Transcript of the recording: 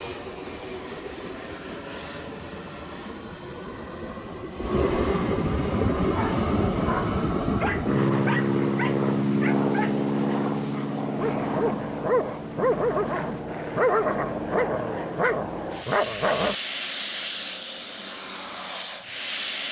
(no speech)